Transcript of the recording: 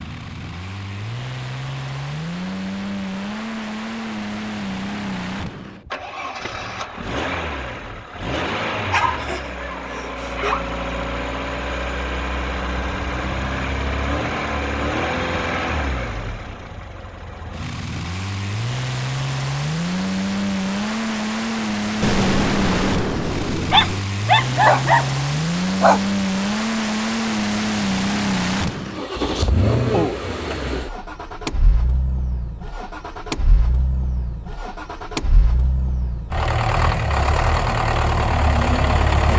(no speech)